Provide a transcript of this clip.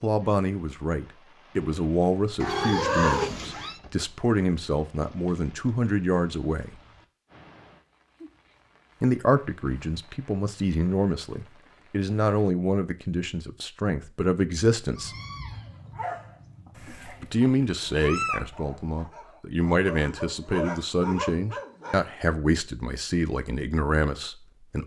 Flabani was right. It was a walrus of huge dimensions, disporting himself not more than 200 yards away. In the Arctic regions, people must eat enormously. It is not only one of the conditions of strength, but of existence. "Do you mean to say," asked Voldemort, "that you might have anticipated the sudden change?" "Not have wasted my seed like an ignoramus. An